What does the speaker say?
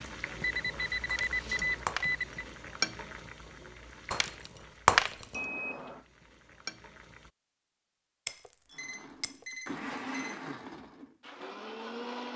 (no speech)